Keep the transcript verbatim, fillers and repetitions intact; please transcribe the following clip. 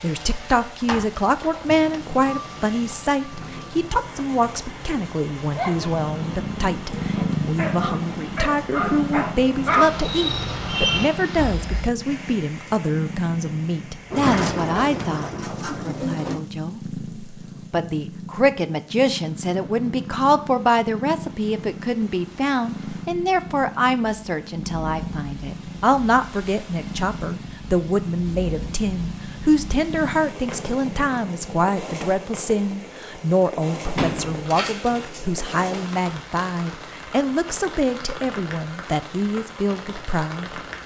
There's Tick-Tock, he's a clockwork man and quite a funny sight. He talks and walks mechanically when he's wound up tight. And we've a hungry tiger who we babies love to eat, but never does because we feed him other kinds of meat. That is what I thought, replied Ojo. But the Crooked Magician said it wouldn't be called for by the recipe if it couldn't be found, and therefore I must search until I find it. I'll not forget Nick Chopper, the woodman made of tin, whose tender heart thinks killing time is quite a dreadful sin, nor old Professor Wogglebug, who's highly magnified, and looks so big to everyone that he is filled with pride.